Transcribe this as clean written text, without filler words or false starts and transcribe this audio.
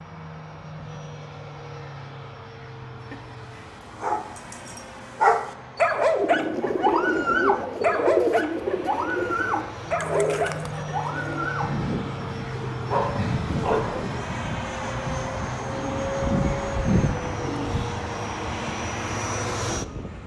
(no speech)